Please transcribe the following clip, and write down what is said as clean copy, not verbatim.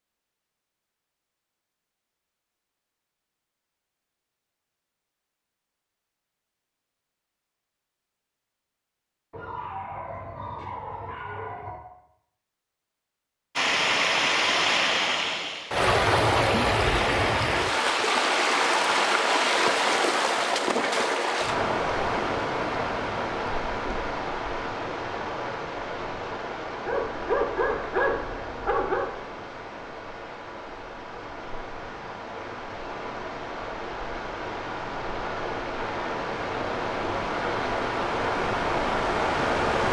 (no speech)